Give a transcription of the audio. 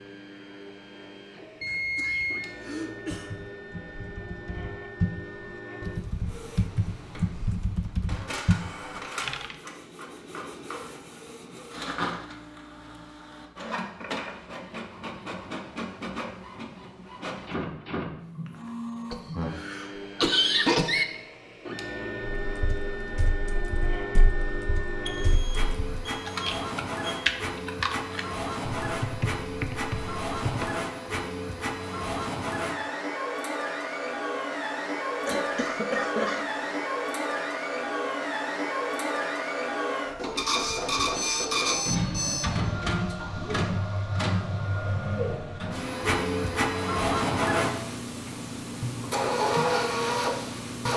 (no speech)